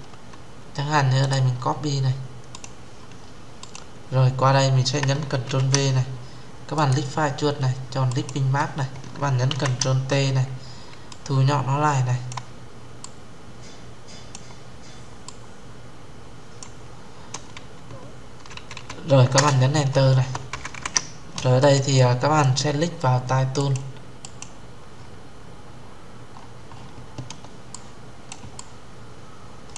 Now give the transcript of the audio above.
Chẳng hạn như ở đây mình copy này, rồi qua đây mình sẽ nhấn Ctrl V này, các bạn click file chuột này, chọn Clipping Mask này, các bạn nhấn Ctrl T này, thu nhỏ nó lại này. Rồi các bạn nhấn Enter này. Rồi ở đây thì các bạn sẽ click vào Title.